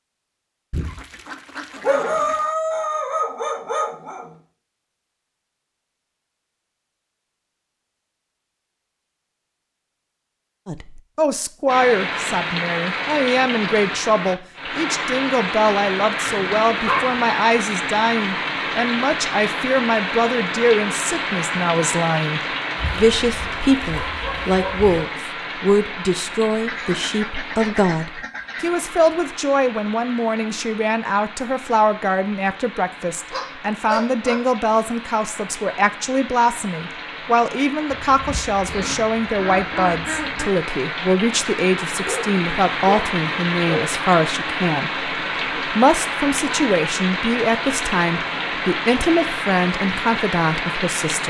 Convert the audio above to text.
"Oh, Squire," sobbed Mary, "I am in great trouble. Each dingle bell I loved so well before my eyes is dying, and much I fear my brother dear in sickness now is lying." Vicious people, like wolves, would destroy the sheep of God. He was filled with joy when one morning she ran out to her flower garden after breakfast and found the dingle bells and cowslips were actually blossoming, while even the cockle shells were showing their white buds. Tylette will reach the age of 16 without altering her name as far as she can. Must from situation be at this time the intimate friend and confidant of her sister.